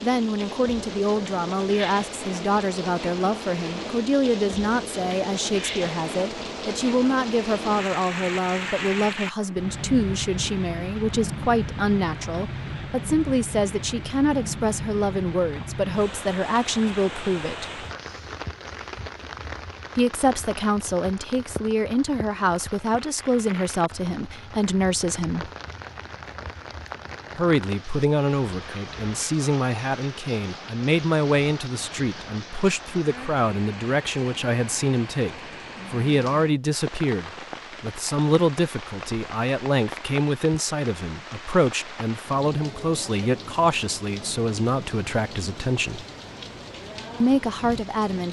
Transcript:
Then, when according to the old drama, Lear asks his daughters about their love for him, Cordelia does not say, as Shakespeare has it, that she will not give her father all her love, but will love her husband too should she marry, which is quite unnatural, but simply says that she cannot express her love in words, but hopes that her actions will prove it. He accepts the counsel and takes Lear into her house without disclosing herself to him, and nurses him. Hurriedly putting on an overcoat and seizing my hat and cane, I made my way into the street and pushed through the crowd in the direction which I had seen him take, for he had already disappeared. With some little difficulty, I at length came within sight of him, approached, and followed him closely, yet cautiously, so as not to attract his attention. Make a heart of adamant